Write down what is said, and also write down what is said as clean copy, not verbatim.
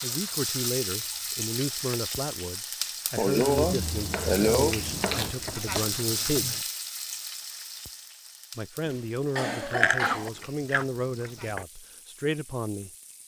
A week or two later, in the New Smyrna Flatwood, I heard in the distance which I took for the grunting of pigs. My friend, the owner of the plantation, was coming down the road at a gallop, straight upon me.